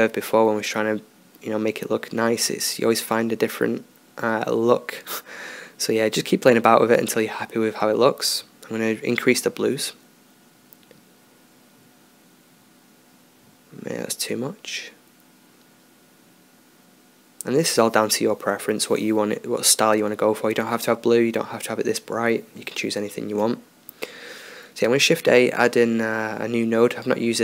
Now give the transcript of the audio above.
Before, when we was trying to, you know, make it look nice, you always find a different look. So yeah, just keep playing about with it until you're happy with how it looks. I'm going to increase the blues. Maybe that's too much. And this is all down to your preference, what you want, what style you want to go for. You don't have to have blue, you don't have to have it this bright. You can choose anything you want. So yeah, I'm going to Shift A, add in a new node. I've not used